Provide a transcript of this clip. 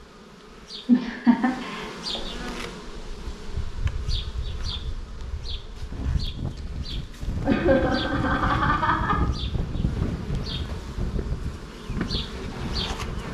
(no speech)